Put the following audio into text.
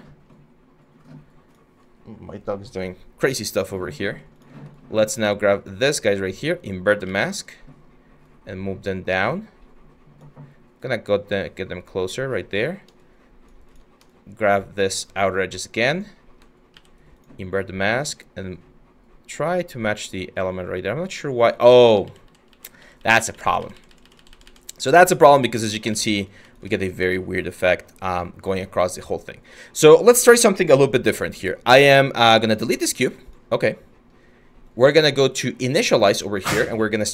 My dog is doing crazy stuff over here. Let's now grab this guys right here, invert the mask, and move them down. Gonna get them closer right there. Grab this outer edges again, invert the mask, and try to match the element right there. I'm not sure why. Oh, that's a problem. So that's a problem because, as you can see, we get a very weird effect going across the whole thing. So let's try something a little bit different here. I am gonna delete this cube. Okay. We're gonna go to initialize over here, and we're gonna